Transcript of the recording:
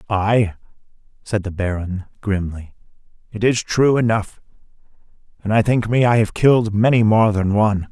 "Aye," said the Baron grimly, "it is true enough, and I think me I have killed many more than one.